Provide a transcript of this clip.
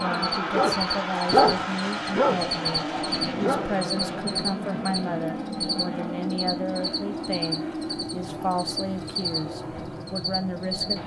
could get sympathized with me and help me. His presence could comfort my mother more than any other earthly thing. He is falsely accused, would run the risk of